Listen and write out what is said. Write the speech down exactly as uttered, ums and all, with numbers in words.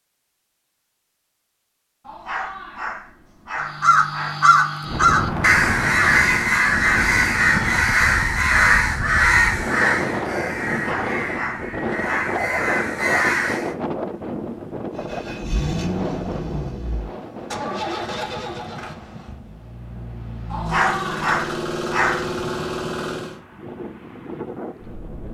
(no speech)